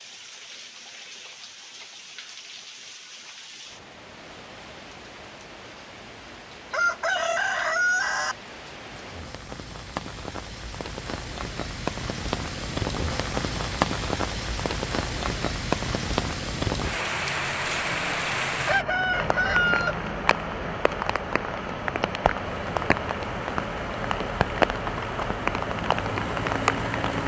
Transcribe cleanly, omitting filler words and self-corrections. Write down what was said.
(no speech)